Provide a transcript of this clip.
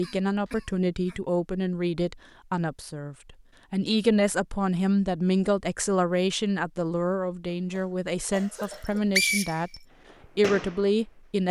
taken an opportunity to open and read it unobserved. An eagerness upon him that mingled exhilaration at the lure of danger with a sense of premonition that, irritably,